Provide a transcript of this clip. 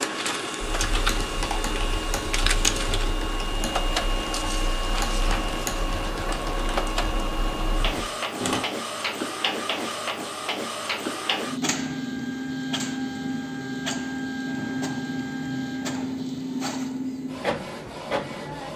(no speech)